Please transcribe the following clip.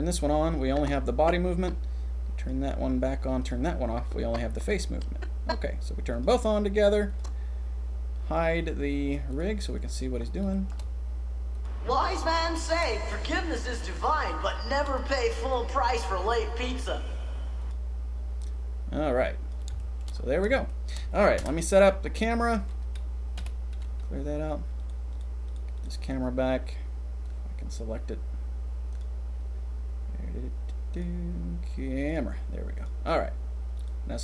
Turn this one on, we only have the body movement. Turn that one back on, turn that one off, we only have the face movement. Okay, so we turn both on together, hide the rig so we can see what he's doing. Wise man say, forgiveness is divine, but never pay full price for late pizza. Alright, so there we go. Alright, let me set up the camera. Clear that out. Get this camera back. I can select it. Camera. There we go. Alright.